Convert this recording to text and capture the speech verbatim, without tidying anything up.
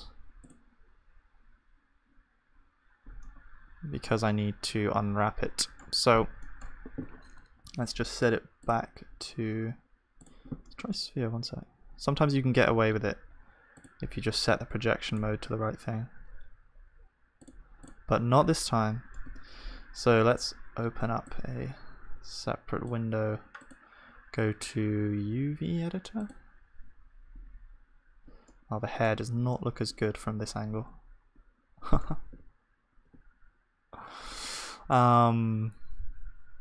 because I need to unwrap it. So let's just set it back to, let's try sphere, one sec. Sometimes you can get away with it if you just set the projection mode to the right thing, but not this time. So let's open up a separate window, go to U V editor. Oh, the hair does not look as good from this angle. um,